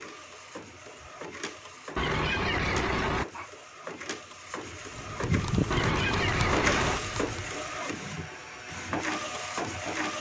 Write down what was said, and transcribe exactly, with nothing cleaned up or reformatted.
(no speech)